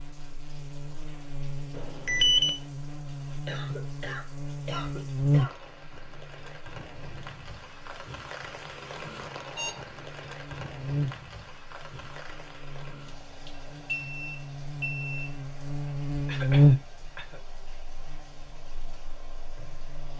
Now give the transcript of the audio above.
(no speech)